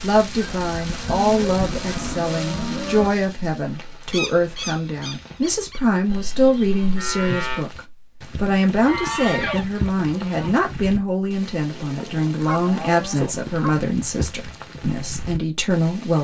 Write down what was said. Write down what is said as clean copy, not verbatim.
Love divine, all love excelling, joy of heaven, to earth come down." Mrs. Prime was still reading the serious book, but I am bound to say that her mind had not been wholly intent upon it during the long absence of her mother and sister. And eternal welfare.